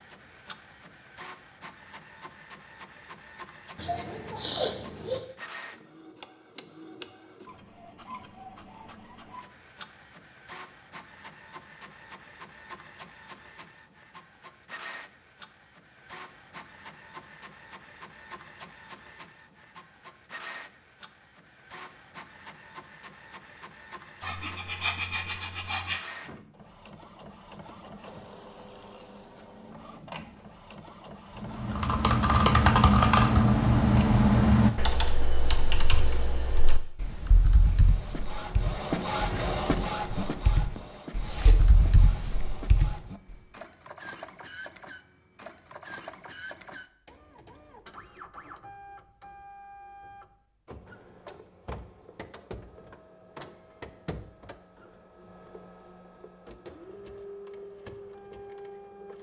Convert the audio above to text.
(no speech)